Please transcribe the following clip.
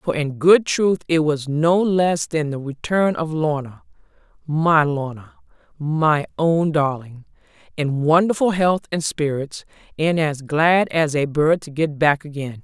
For in good truth it was no less than the return of Lorna, my own darling, in wonderful health and spirits, and as glad as a bird to get back again.